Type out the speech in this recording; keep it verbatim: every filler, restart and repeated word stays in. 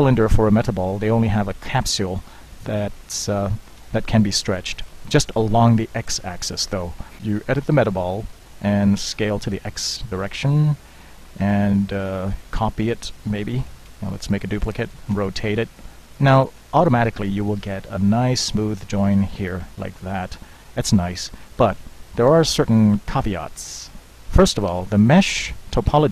cylinder for a metaball, they only have a capsule that's, uh, that can be stretched. Just along the x-axis though. You edit the metaball and scale to the x direction and uh, copy it maybe. Now let's make a duplicate, rotate it. Now automatically you will get a nice smooth join here like that. That's nice, but there are certain caveats. First of all, the mesh topology